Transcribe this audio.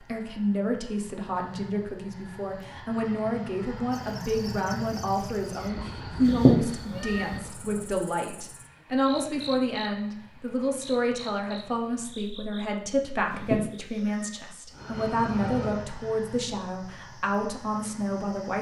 Eric had never tasted hot ginger cookies before, and when Nora gave him one, a big round one all for his own, he almost danced with delight. And almost before the end, the little storyteller had fallen asleep with her head tipped back against the tree man's chest, and without another look towards the shadow, out on the snow by the white